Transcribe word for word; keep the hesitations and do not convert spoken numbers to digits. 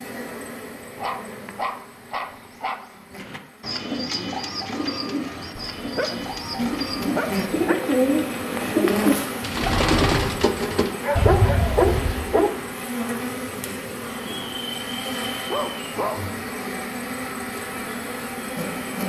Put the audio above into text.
Whoa, whoa.